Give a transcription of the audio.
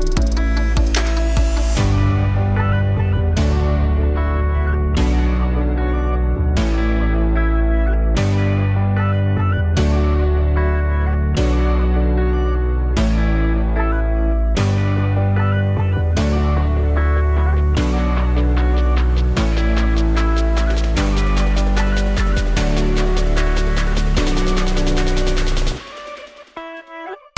(no speech)